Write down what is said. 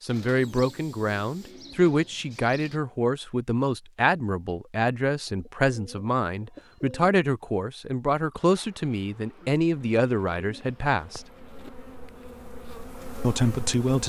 some very broken ground, through which she guided her horse with the most admirable address and presence of mind, retarded her course, and brought her closer to me than any of the other riders had passed. You're tempered too well